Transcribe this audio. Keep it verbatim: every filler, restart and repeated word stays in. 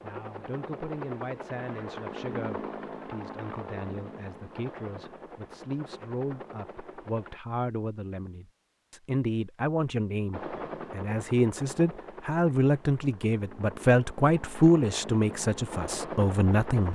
Now, don't go putting in white sand instead of sugar, teased Uncle Daniel as the caterers, with sleeves rolled up, worked hard over the lemonade. Indeed, I want your name. And as he insisted, Hal reluctantly gave it, but felt quite foolish to make such a fuss over nothing.